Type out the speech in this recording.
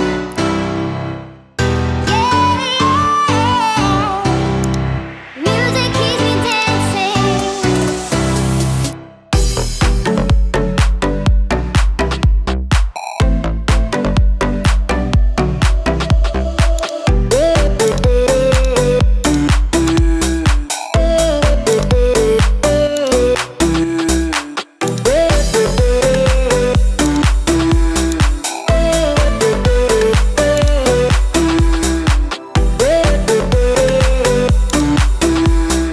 (no speech)